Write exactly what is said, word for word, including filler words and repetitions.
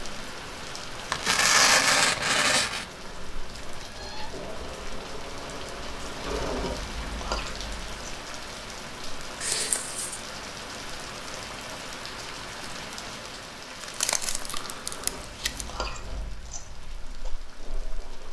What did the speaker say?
(no speech)